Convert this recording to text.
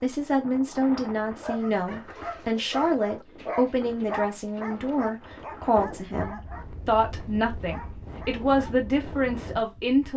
Mrs. Edmonstone did not say no, and Charlotte, opening the dressing-room door, called to him. "Thought nothing. It was the difference of intellect